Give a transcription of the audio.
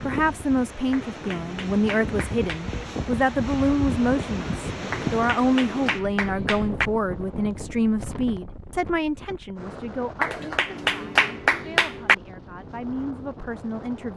Perhaps the most painful feeling when the Earth was hidden was that the balloon was motionless, though our only hope lay in our going forward with an extreme of speed. Said my intention was to go up into the sky and prevail upon the air god by means of a personal interview.